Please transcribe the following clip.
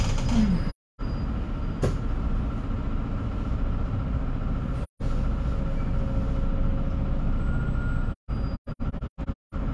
(no speech)